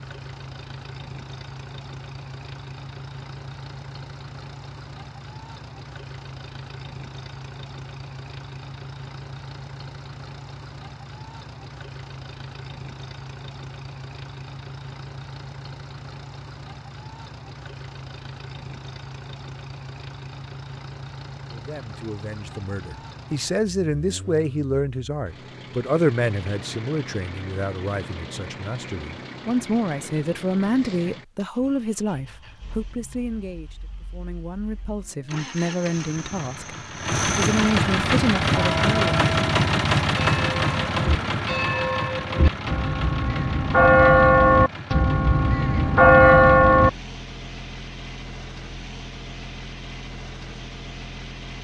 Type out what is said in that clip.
Them to avenge the murder. He says that in this way he learned his art, but other men have had similar training without arriving at such mastery. Once more I say that for a man to be, the whole of his life, hopelessly engaged in performing one repulsive and never-ending task, is an arrangement fit enough for the whole.